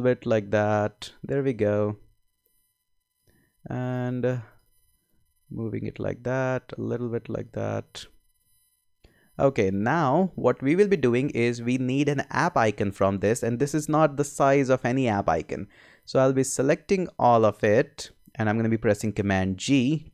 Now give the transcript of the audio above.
bit like that. There we go. And moving it like that, a little bit like that. Okay, now what we will be doing is we need an app icon from this, and this is not the size of any app icon. So I'll be selecting all of it, and I'm going to be pressing Command G